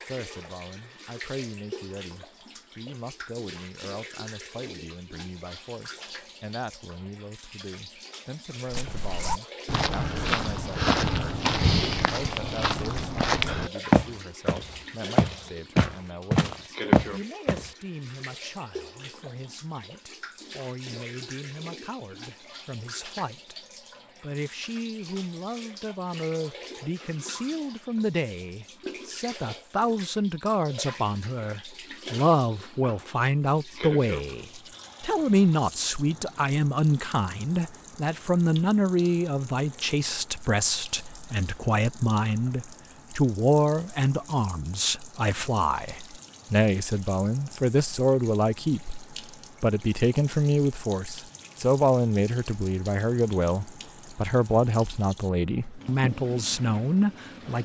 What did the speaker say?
"Sir," said Balin, "I pray you make you ready, for ye must go with me, or else I must fight with you and bring you by force, and that were me loath to do." Then said Merlin to Balin, "Now perform thyself a favour. The knight that thou savest from this lady that slew herself, that might have saved her an thou wouldest. Ye may esteem him a child for his might, or ye may deem him a coward from his flight. But if she whom loved of honour be concealed from the day, set 1,000 guards upon her, love will find out the way. Tell me not, sweet, I am unkind, that from the nunnery of thy chaste breast and quiet mind to war and arms I fly." "Nay," said Balin, "for this sword will I keep, but it be taken from me with force." So Balin made her to bleed by her good will, but her blood helped not the lady. Mantles known, like